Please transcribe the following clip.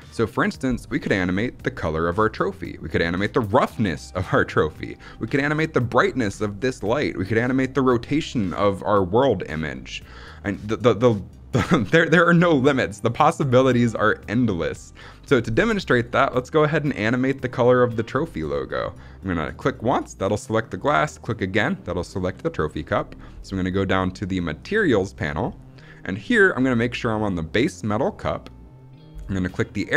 So for instance, we could animate the color of our trophy. We could animate the roughness of our trophy. We could animate the brightness of this light. We could animate the rotation of our world image. And there are no limits. The possibilities are endless. So to demonstrate that, let's go ahead and animate the color of the trophy logo. I'm gonna click once, that'll select the glass. Click again, that'll select the trophy cup. So I'm gonna go down to the materials panel. And here, I'm gonna make sure I'm on the base metal cup. I'm gonna click the